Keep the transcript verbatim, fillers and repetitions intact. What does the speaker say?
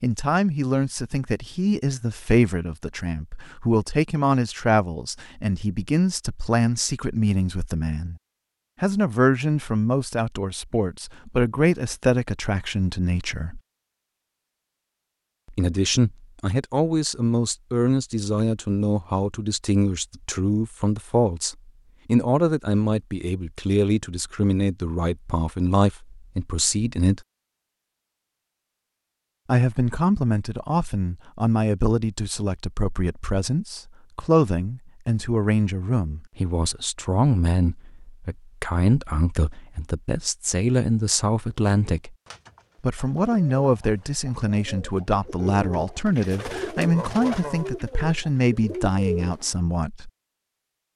In time, he learns to think that he is the favorite of the tramp, who will take him on his travels, and he begins to plan secret meetings with the man. Has an aversion from most outdoor sports, but a great aesthetic attraction to nature. In addition, I had always a most earnest desire to know how to distinguish the true from the false, in order that I might be able clearly to discriminate the right path in life and proceed in it. I have been complimented often on my ability to select appropriate presents, clothing, and to arrange a room. He was a strong man, a kind uncle, and the best sailor in the South Atlantic. But from what I know of their disinclination to adopt the latter alternative, I am inclined to think that the passion may be dying out somewhat.